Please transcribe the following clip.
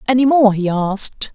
any more?" he asked.